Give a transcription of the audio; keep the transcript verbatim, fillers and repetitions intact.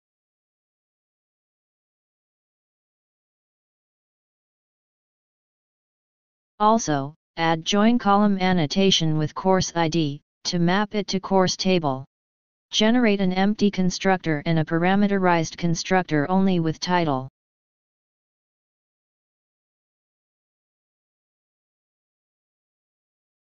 Also, add join column annotation with course I D, to map it to course table. Generate an empty constructor and a parameterized constructor only with title.